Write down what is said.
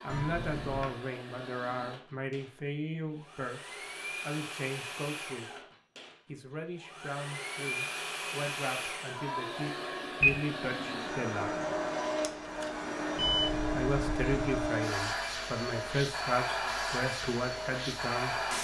I'm not a dull ring, but there are mighty fail birds. I will change coats with his reddish-brown wing, wet wrapped until the tip nearly touched the lap. I was terribly frightened, but my first thoughts were to what had become